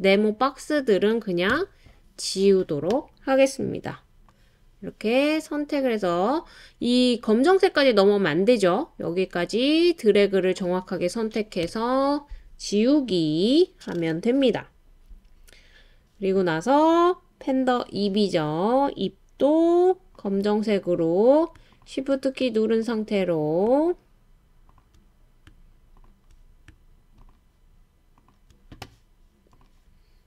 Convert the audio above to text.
네모 박스들은 그냥 지우도록 하겠습니다. 이렇게 선택을 해서 이 검정색까지 넘으면 안 되죠. 여기까지 드래그를 정확하게 선택해서 지우기 하면 됩니다. 그리고 나서 팬더 입이죠. 입도 검정색으로 Shift 키 누른 상태로